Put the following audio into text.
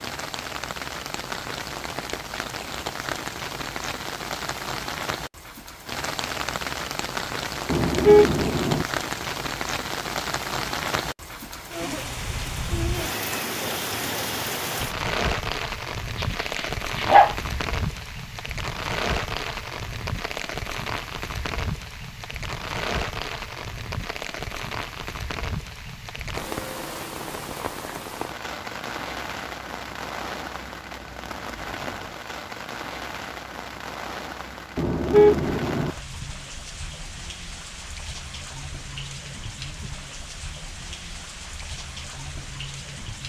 (no speech)